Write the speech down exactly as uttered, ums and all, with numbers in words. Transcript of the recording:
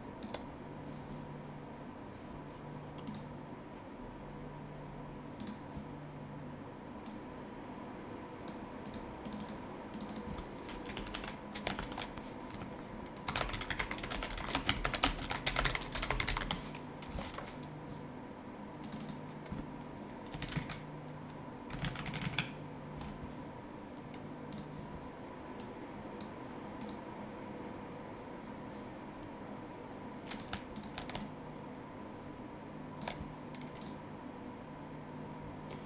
(no speech)